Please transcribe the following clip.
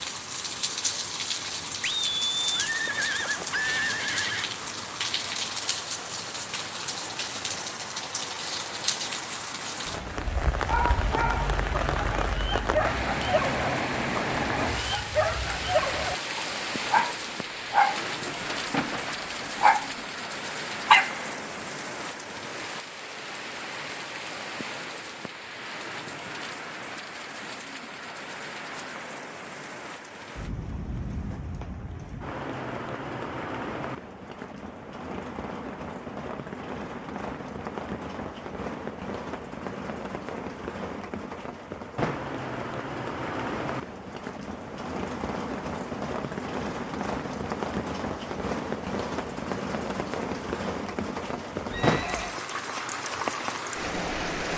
(no speech)